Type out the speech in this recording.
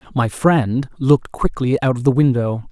My friend looked quickly out of the window.